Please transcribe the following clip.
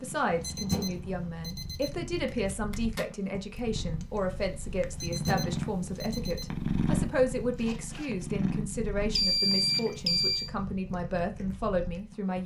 Besides, continued the young man, if there did appear some defect in education, or offence against the established forms of etiquette, I suppose it would be excused in consideration of the misfortunes which accompanied my birth and followed me through my